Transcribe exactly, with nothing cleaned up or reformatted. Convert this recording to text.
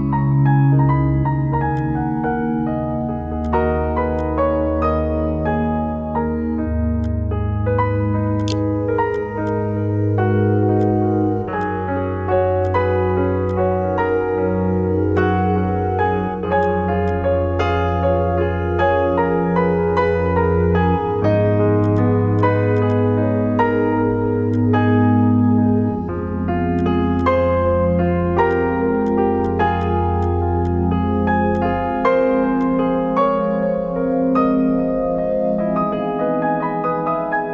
(no speech)